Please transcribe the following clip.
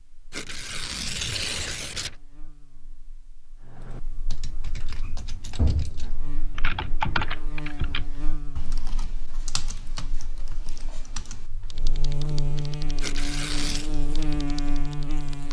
(no speech)